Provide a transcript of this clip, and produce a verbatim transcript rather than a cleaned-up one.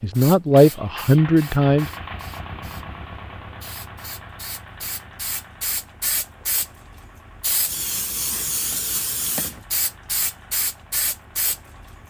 Is not life a hundred times?